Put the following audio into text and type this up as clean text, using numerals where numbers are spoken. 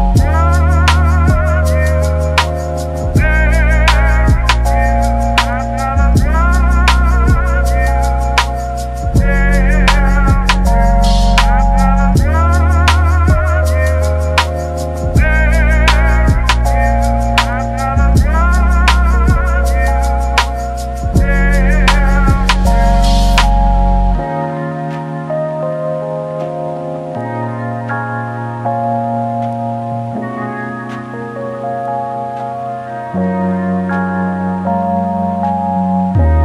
(no speech)